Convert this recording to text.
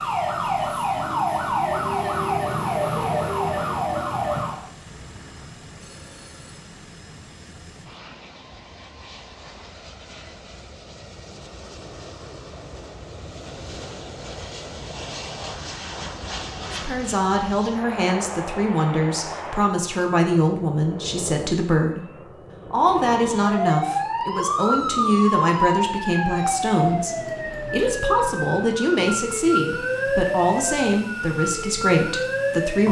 Scheherazade held in her hands the 3 wonders promised her by the old woman. She said to the bird, "All that is not enough. It was owing to you that my brothers became black stones. It is possible that you may succeed, but all the same, the risk is great. The 3